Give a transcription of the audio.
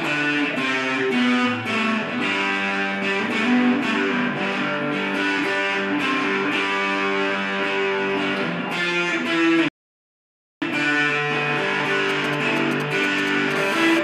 (no speech)